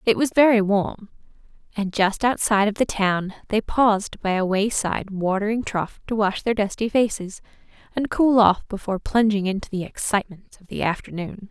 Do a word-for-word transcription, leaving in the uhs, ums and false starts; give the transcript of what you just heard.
It was very warm, and just outside of the town they paused by a wayside watering trough to wash their dusty faces and cool off before plunging into the excitement of the afternoon.